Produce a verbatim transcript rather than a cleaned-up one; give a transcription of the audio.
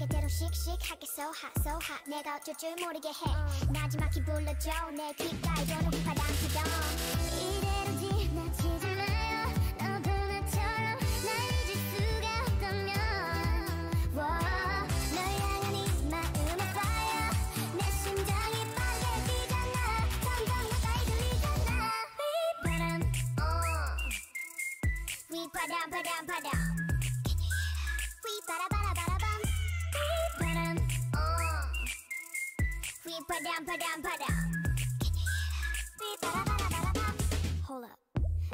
때로 씩씩하게 so hot so hot 내가 어쩔 줄 모르게 해 나지막히 불러줘 내 귓가에 도는 바람 피던 이대로 지나치질래요 너도 나처럼 날 잊을 수가 없다면 wow, 널 향한 이 마음의 fire 내 심장이 빠르게 뛰잖아 점점 가까이 들리잖아 휘바람 uh. 휘바람 바람 바람 휘바라바라바라밤 휘바람 uh. 휘바람 바람 바람 휘바라바라바라밤 Hold up